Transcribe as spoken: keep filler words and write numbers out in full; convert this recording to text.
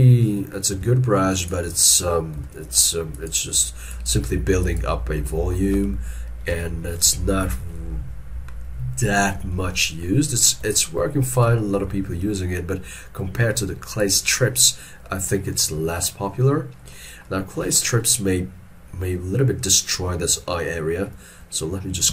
it's a good brush, but it's um, it's um, it's just simply building up a volume, and it's not that much used. It's it's working fine. A lot of people using it, but compared to the clay strips, I think it's less popular. Now clay strips may may a little bit destroy this eye area, so let me just